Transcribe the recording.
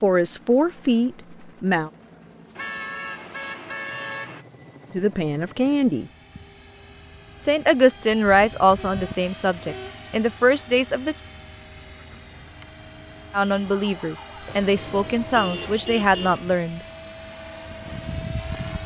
for his 4 feet mouth to the pan of candy. St. Augustine writes also on the same subject. In the first days of the down on believers, and they spoke in tongues which they had not learned.